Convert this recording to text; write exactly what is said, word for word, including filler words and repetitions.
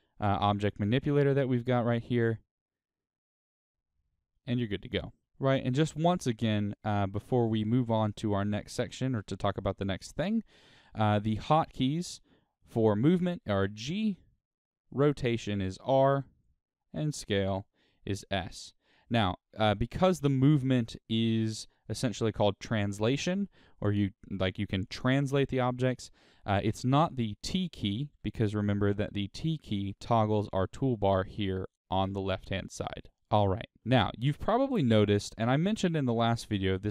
uh, object manipulator that we've got right here, and you're good to go. Right, and just once again, uh, before we move on to our next section or to talk about the next thing, uh, the hotkeys for movement are G, rotation is R, and scale is S. Now, uh, because the movement is essentially called translation, or you like you can translate the objects, uh, it's not the T key, because remember that the T key toggles our toolbar here on the left-hand side. All right, now you've probably noticed, and I mentioned in the last video, this